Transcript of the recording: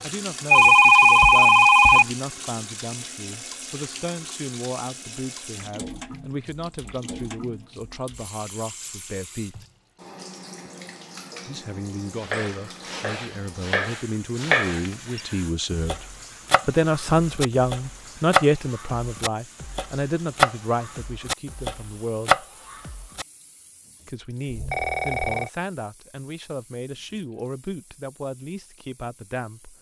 I do not know what we should have done had we not found the gum tree, for the stones soon wore out the boots we had, and we could not have gone through the woods or trod the hard rocks with bare feet. This having been got over, Lady Arabella led them into another room where tea was served. But then our sons were young, not yet in the prime of life, and I did not think it right that we should keep them from the world. Because we need then pull the sand out, and we shall have made a shoe or a boot that will at least keep out the damp,